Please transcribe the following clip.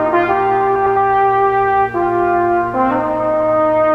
(no speech)